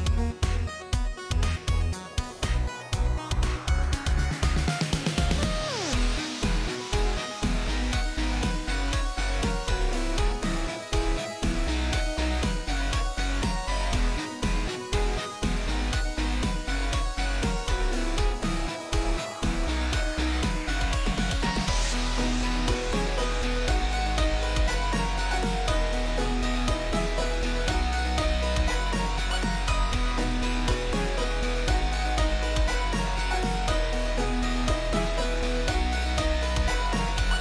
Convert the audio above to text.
(no speech)